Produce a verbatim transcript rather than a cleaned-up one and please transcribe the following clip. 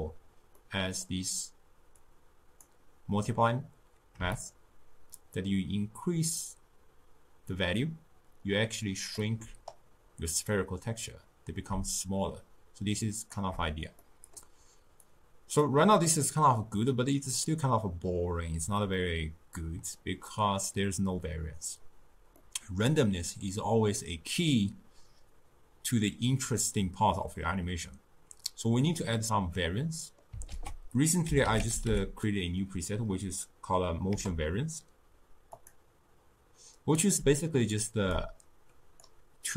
as this multiplying math, that you increase the value, you actually shrink your spherical texture. They become smaller. So this is kind of idea. So right now this is kind of good, but it's still kind of boring. It's not very good because there's no variance. Randomness is always a key to the interesting part of your animation. So we need to add some variance. Recently, I just uh, created a new preset, which is called a motion variance, which is basically just uh,